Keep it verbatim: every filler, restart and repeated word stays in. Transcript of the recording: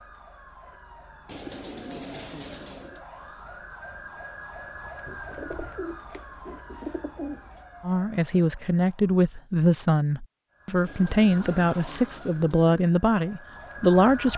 As he was connected with the sun. The liver contains about a sixth of the blood in the body. The largest